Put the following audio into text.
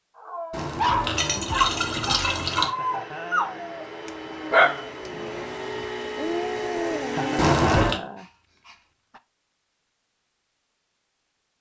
Ooh.